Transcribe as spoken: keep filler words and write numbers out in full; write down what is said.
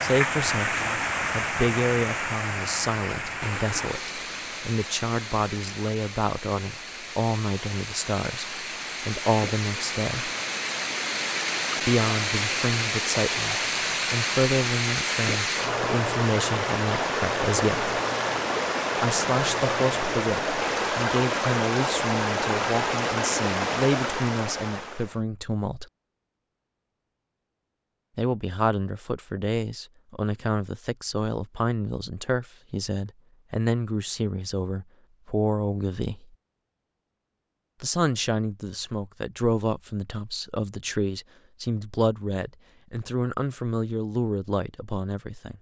Save for Sarkov, that big area of common was silent and desolate, and the charred bodies lay about on it all night under the stars, and all the next day. Beyond was a fringe of excitement, and further than that fringe, information had not crept as yet. I slashed the horse with the whip, and gave him a loose rein till walking unseen lay between us and that quivering tumult. "They will be hot underfoot for days, on account of the thick soil of pine needles and turf," he said, and then grew serious over poor Ogilvy. The sun shining through the smoke that drove up from the tops of the trees seemed blood red, and threw an unfamiliar lurid light upon everything.